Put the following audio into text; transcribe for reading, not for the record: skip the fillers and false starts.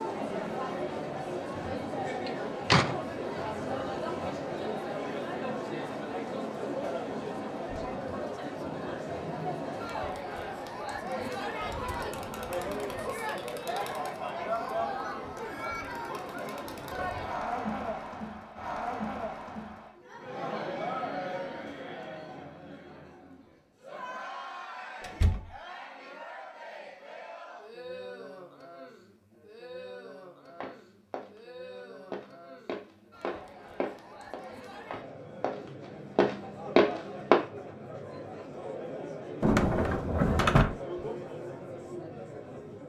(no speech)